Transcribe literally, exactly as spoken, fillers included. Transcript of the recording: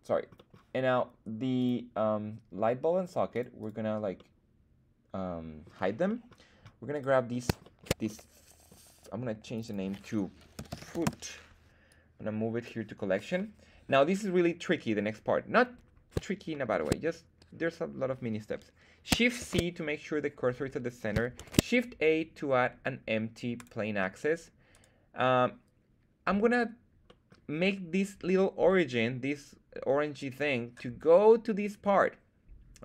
sorry. And now the um, light bulb and socket, we're gonna like um, hide them. We're gonna grab these, these, I'm gonna change the name to foot. I'm gonna move it here to collection. Now this is really tricky, the next part. Not tricky in a bad way, just there's a lot of mini steps. Shift C to make sure the cursor is at the center. Shift A to add an empty plane axis. Um, I'm gonna make this little origin, this orangey thing, to go to this part.